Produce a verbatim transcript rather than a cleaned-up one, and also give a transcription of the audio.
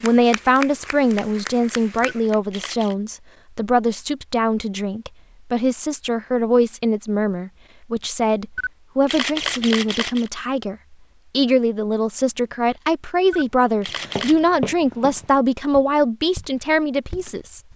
When they had found a spring that was dancing brightly over the stones, the brother stooped down to drink, but his sister heard a voice in its murmur, which said, "Whoever drinks of me will become a tiger." Eagerly the little sister cried, "I pray thee, brother, do not drink, lest thou become a wild beast and tear me to pieces."